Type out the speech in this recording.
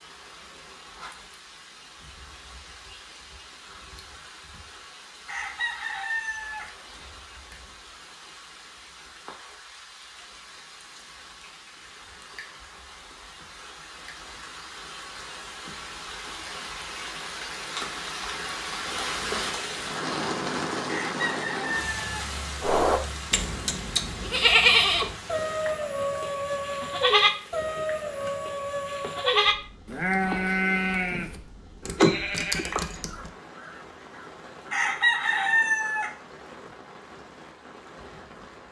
(no speech)